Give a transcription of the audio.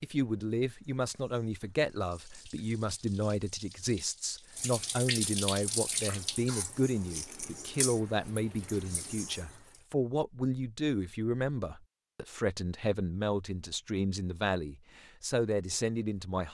If you would live, you must not only forget love, but you must deny that it exists. Not only deny what there has been of good in you, but kill all that may be good in the future. For what will you do if you remember? That threatened heaven melt into streams in the valley, so there descended into my